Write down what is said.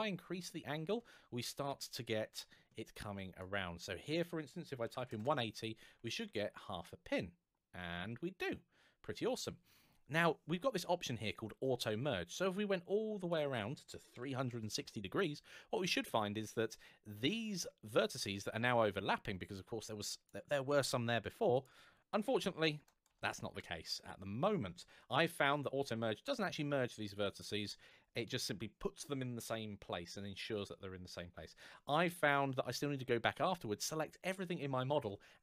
I increase the angle, we start to get it coming around. So here, for instance, if I type in 180, we should get half a pin. And we do. Pretty awesome. Now, we've got this option here called auto merge. So if we went all the way around to 360 degrees, what we should find is that these vertices that are now overlapping, because of course there were some there before, unfortunately, that's not the case at the moment. I've found that auto merge doesn't actually merge these vertices. It just simply puts them in the same place and ensures that they're in the same place. I've found that I still need to go back afterwards, select everything in my model